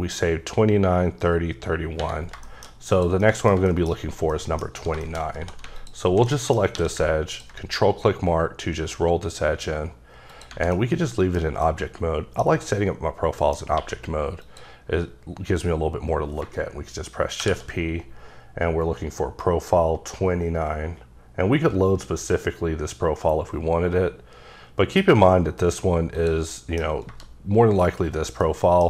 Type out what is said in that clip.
We saved 29, 30, 31. So the next one I'm going to be looking for is number 29. So we'll just select this edge, control click mark to just roll this edge in. And we could just leave it in object mode. I like setting up my profiles in object mode. It gives me a little bit more to look at. We can just press Shift P and we're looking for profile 29. And we could load specifically this profile if we wanted it. But keep in mind that this one is, more than likely this profile